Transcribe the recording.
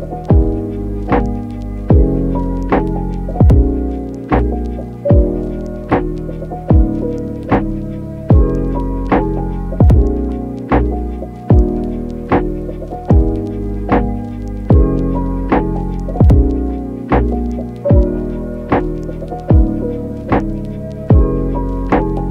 (no speech)